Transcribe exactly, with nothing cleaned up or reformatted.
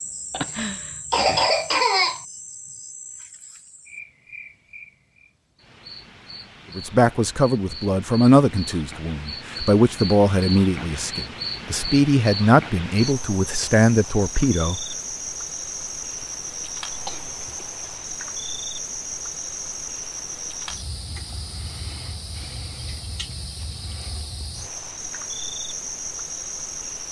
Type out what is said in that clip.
Its back was covered with blood from another contused wound, by which the ball had immediately escaped. The Speedy had not been able to withstand the torpedo,